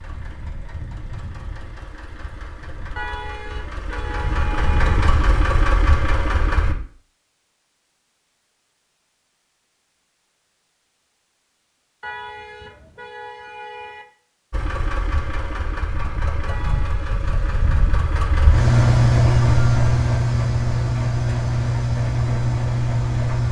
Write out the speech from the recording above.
(no speech)